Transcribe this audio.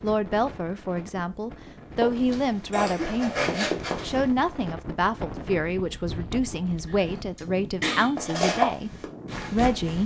Lord Belpher, for example, though he limped rather painfully, showed nothing of the baffled fury which was reducing his weight at the rate of ounces a day. Reggie,